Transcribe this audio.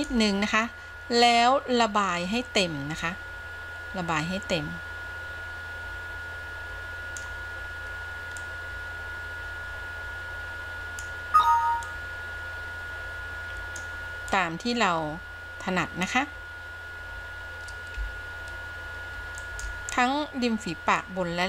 นิดนึงนะคะแล้วระบายให้เต็มนะคะระบายให้เต็มตามที่เราถนัดนะคะทั้งริมฝีปากบนและ